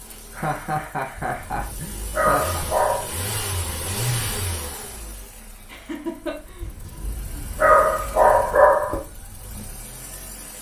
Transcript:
(no speech)